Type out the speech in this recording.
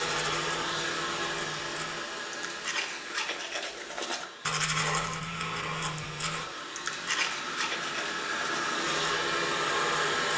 (no speech)